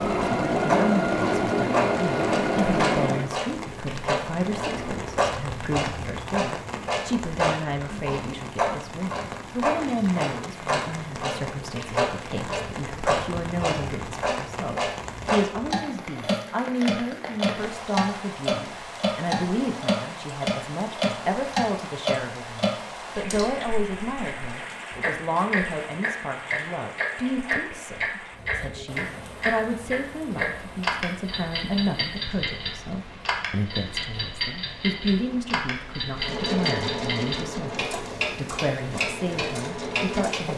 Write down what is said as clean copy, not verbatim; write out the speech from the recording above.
5 or 6 months to have proved the first one. Cheaper than I'm afraid we should get this winter. For when a man knows what unhappy circumstances of the case that you have procured no other goods for yourself, he has always been. I knew her from the first dawn of her beauty, and I believe her she had as much as ever fell to the share of a woman. But though I always admired her, it was long without any spark of love. Do you think, sir, said she, that I would save her life at the expense of having another to perjure herself? And against her husband, whose beauty Mr. Booth could not have demanded in any disorder, declaring that saved her, he thought she had